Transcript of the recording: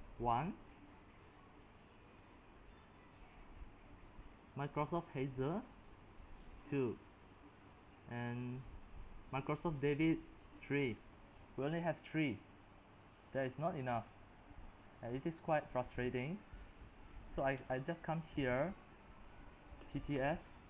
1, Microsoft Hazel 2, and Microsoft David 3. We only have 3. That is not enough, and it is quite frustrating. So I just come here, TTS,